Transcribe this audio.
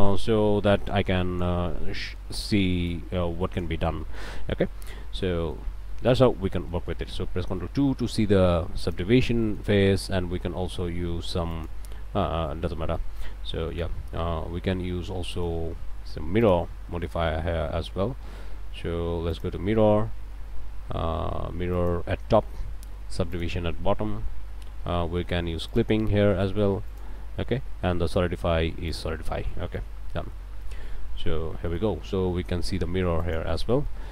so that I can see what can be done. Okay, so that's how we can work with it. So press Ctrl 2 to see the subdivision phase, and we can also use some doesn't matter. So yeah, we can use also some mirror modifier here as well. So let's go to mirror, mirror at top, subdivision at bottom. We can use clipping here as well. Okay, and the solidify is solidify. Okay, done. So here we go. So we can see the mirror here as well.